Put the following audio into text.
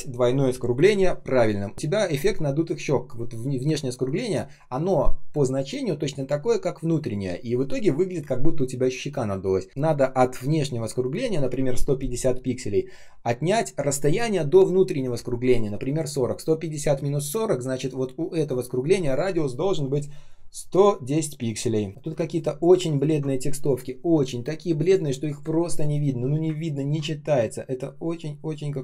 двойное скругление правильным. У тебя эффект надутых щек. Вот внешнее скругление, оно по значению точно такое, как внутреннее. И в итоге выглядит, как будто у тебя щека надулась. Надо от внешнего скругления, например, 150 пикселей, отнять расстояние до внутреннего скругления, например, 40. 150 минус 40, значит, вот у этого скругления радиус должен быть 110 пикселей. Тут какие-то очень бледные текстовки. Очень такие бледные, что их просто не видно. Ну не видно, не читается. Это очень-очень